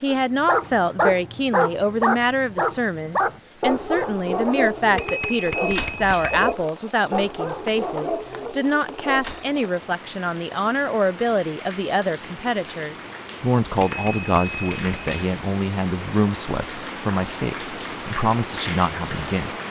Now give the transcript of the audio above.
He had not felt very keenly over the matter of the sermons, and certainly the mere fact that Peter could eat sour apples without making faces did not cast any reflection on the honor or ability of the other competitors. Lawrence called all the gods to witness that he had only had the room swept for my sake, and promised it should not happen again.